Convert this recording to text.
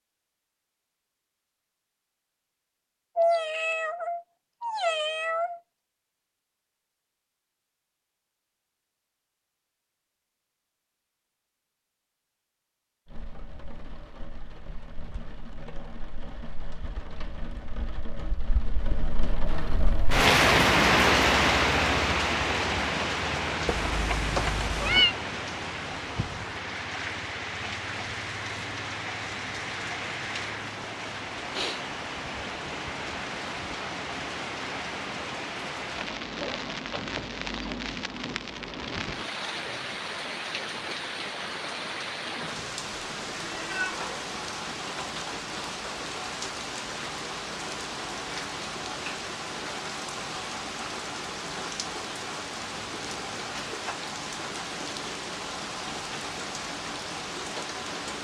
(no speech)